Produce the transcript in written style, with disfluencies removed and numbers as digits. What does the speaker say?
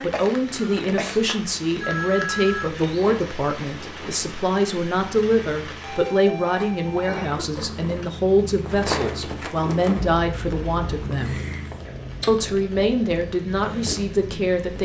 But owing to the inefficiency and red tape of the War Department, the supplies were not delivered, but lay rotting in warehouses and in the holds of vessels, while men died for the want of them. Those who remained there did not receive the care that